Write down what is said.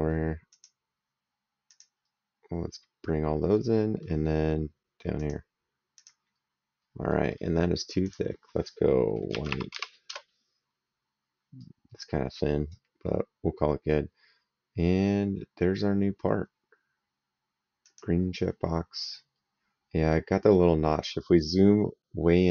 over here. Let's bring all those in, and then down here. All right, and that is too thick. Let's go white. It's kind of thin, but we'll call it good. And there's our new part. Green checkbox. Yeah, I got the little notch. If we zoom way in,